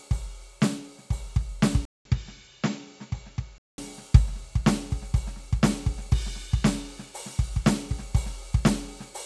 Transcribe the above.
(no speech)